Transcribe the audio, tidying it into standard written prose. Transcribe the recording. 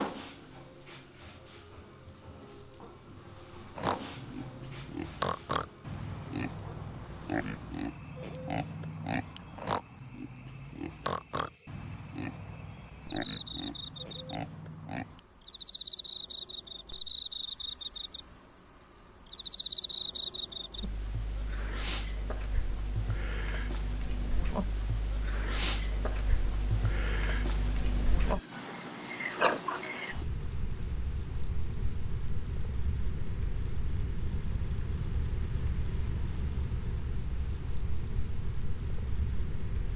(no speech)